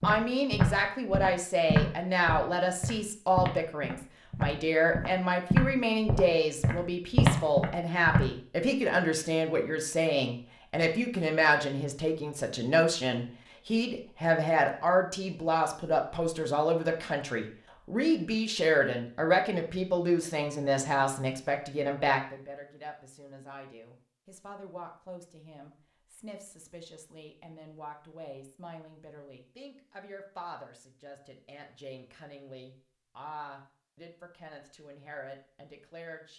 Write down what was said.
I mean exactly what I say, and now let us cease all bickerings, my dear, and my few remaining days will be peaceful and happy. If he can understand what you're saying, and if you can imagine his taking such a notion, he'd have had R.T. Bloss put up posters all over the country. Read B. Sheridan. I reckon if people lose things in this house and expect to get them back, they'd better get up as soon as I do. His father walked close to him, sniffed suspiciously, and then walked away, smiling bitterly. Think of your father, suggested Aunt Jane cunningly. Ah, did for Kenneth to inherit, and declared